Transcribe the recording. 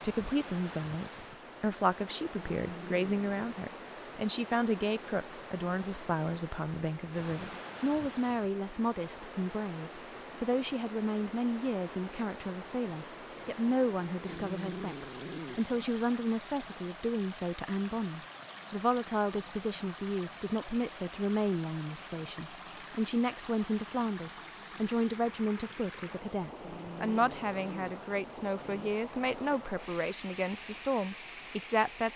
To complete the resemblance, her flock of sheep appeared, grazing around her, and she found a gay crook adorned with flowers upon the bank of the river. Nor was Mary less modest than brave, for though she had remained many years in the character of a sailor, yet no one had discovered her sex until she was under the necessity of doing so to Anne Bonny. The volatile disposition of the youth did not permit her to remain long in this station, and she next went into Flanders and joined a regiment of foot as a cadet. And not having had a great snow for years, made no preparation against the storm, except that